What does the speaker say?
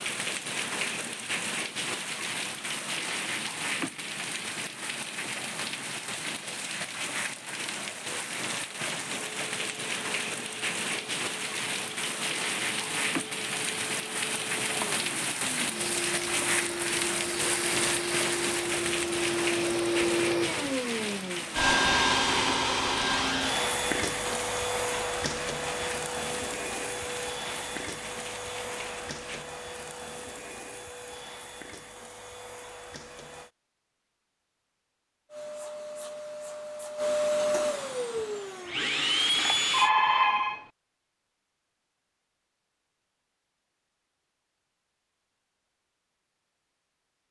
(no speech)